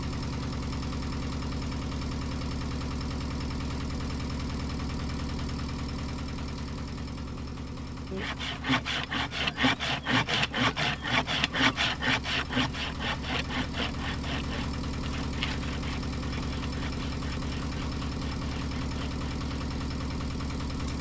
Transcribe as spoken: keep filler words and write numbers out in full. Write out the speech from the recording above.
(no speech)